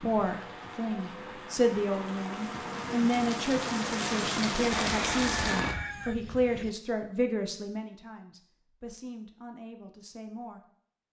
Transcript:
more thing, said the old man, and then a choking sensation appeared to have seized him, for he cleared his throat vigorously many times, but seemed unable to say more.